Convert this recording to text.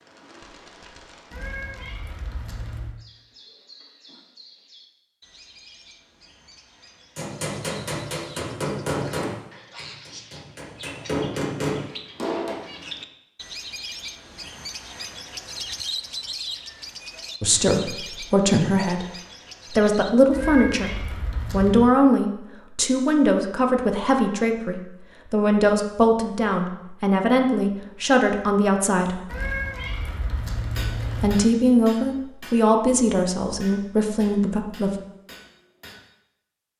Stir or turn her head. There was but little furniture, one door only, 2 windows covered with heavy drapery, the windows bolted down and evidently shuttered on the outside. And tea being over, we all busied ourselves in riffling the